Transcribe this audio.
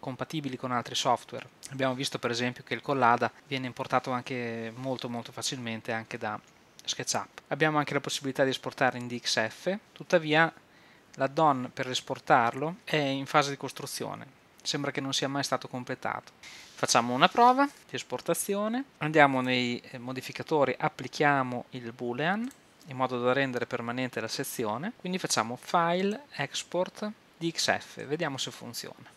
compatibili con altri software. Abbiamo visto per esempio che il Collada viene importato anche molto facilmente anche da SketchUp. Abbiamo anche la possibilità di esportare in DXF, tuttavia l'add-on per esportarlo è in fase di costruzione, sembra che non sia mai stato completato. Facciamo una prova di esportazione, andiamo nei modificatori, applichiamo il boolean in modo da rendere permanente la sezione, quindi facciamo File, Export, DXF, vediamo se funziona.